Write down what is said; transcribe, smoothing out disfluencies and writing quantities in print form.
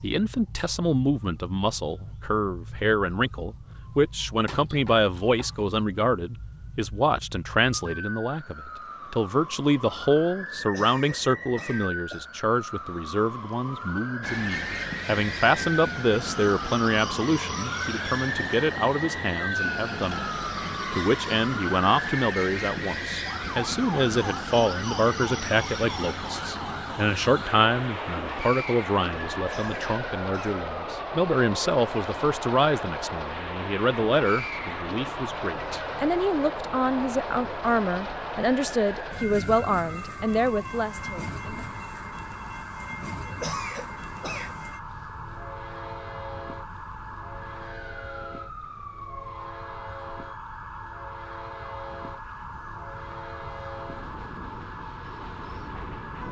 The infinitesimal movement of muscle, curve, hair, and wrinkle, which, when accompanied by a voice, goes unregarded, is watched and translated in the lack of it, till virtually the whole surrounding circle of familiars is charged with the reserved one's moods and needs. Having fastened up this their plenary absolution, he determined to get it out of his hands and have done with it, to which end he went off to Milbury's at once. As soon as it had fallen, the barkers attacked it like locusts, and in a short time not a particle of rind was left on the trunk and larger limbs. Milbury himself was the first to rise the next morning, and when he had read the letter, his relief was great. And then he looked on his armor, and understood he was well armed, and therewith blessed him.